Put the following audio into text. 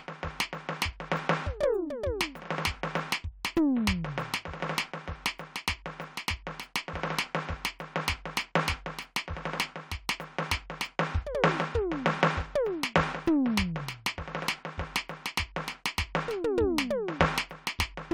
(no speech)